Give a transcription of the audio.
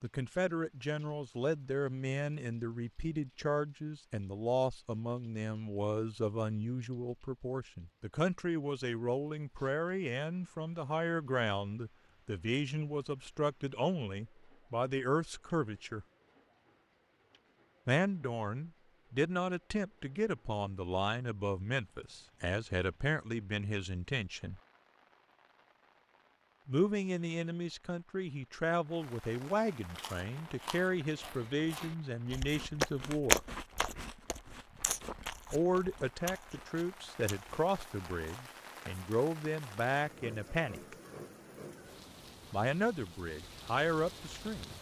The Confederate generals led their men in the repeated charges, and the loss among them was of unusual proportion. The country was a rolling prairie, and from the higher ground the vision was obstructed only by the earth's curvature. Van Dorn did not attempt to get upon the line above Memphis, as had apparently been his intention. Moving in the enemy's country, he traveled with a wagon train to carry his provisions and munitions of war. Ord attacked the troops that had crossed the bridge and drove them back in a panic by another bridge higher up the stream.